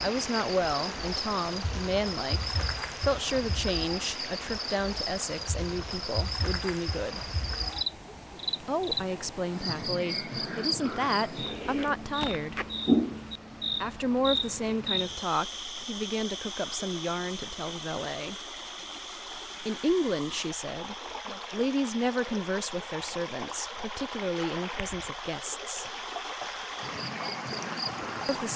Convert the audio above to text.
I was not well, and Tom, manlike, felt sure the change, a trip down to Essex and new people, would do me good. Oh, I explained happily, it isn't that. I'm not tired. After more of the same kind of talk, he began to cook up some yarn to tell the valet. In England, she said, ladies never converse with their servants, particularly in the presence of guests. Of the